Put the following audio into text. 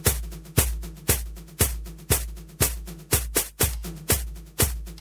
(no speech)